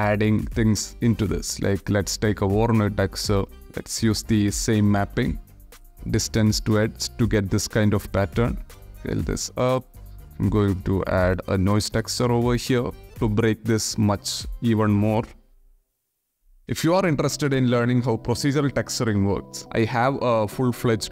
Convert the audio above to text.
adding things into this. Like let's take a vertex. So let's use the same mapping, distance to edge, to get this kind of pattern. Scale this up. I'm going to add a noise texture over here to break this much even more. If you are interested in learning how procedural texturing works, I have a full-fledged